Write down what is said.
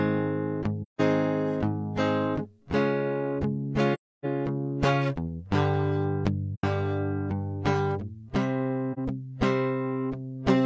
(no speech)